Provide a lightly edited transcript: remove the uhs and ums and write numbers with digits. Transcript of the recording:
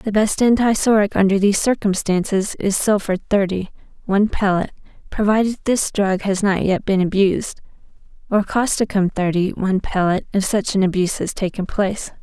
The best antipsoric under these circumstances is sulfur 30, 1 pellet, provided this drug has not yet been abused, or causticum 30, 1 pellet, if such an abuse has taken place.